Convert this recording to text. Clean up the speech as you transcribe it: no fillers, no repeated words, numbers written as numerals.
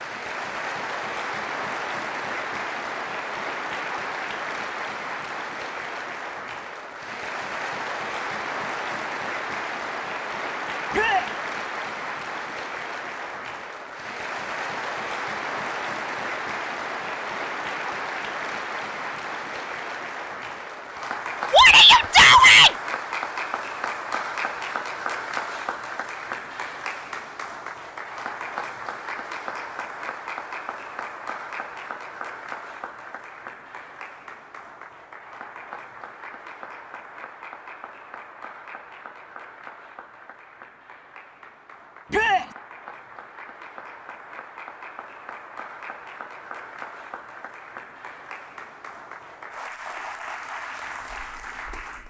(no speech)